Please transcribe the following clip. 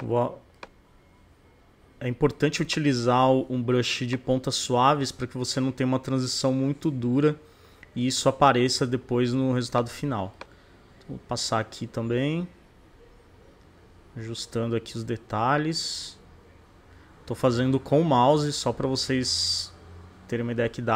É importante utilizar um brush de pontas suaves para que você não tenha uma transição muito dura e isso apareça depois no resultado final. Então, vou passar aqui também, ajustando aqui os detalhes. Estou fazendo com o mouse só para vocês terem uma ideia que dá.